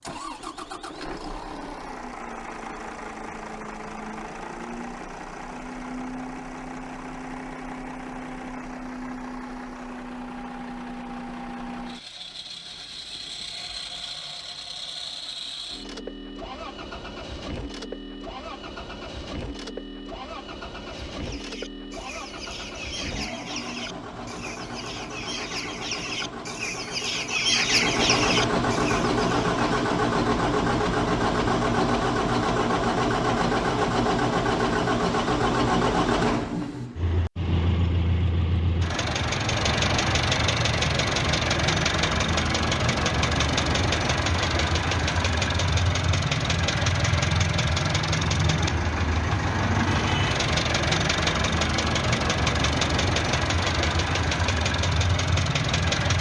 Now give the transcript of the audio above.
(no speech)